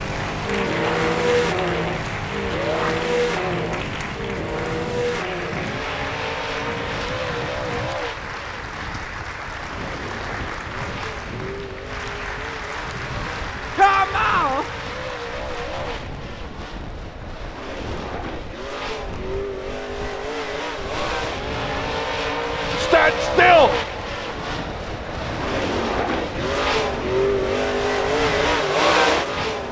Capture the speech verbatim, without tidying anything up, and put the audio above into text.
Stand still!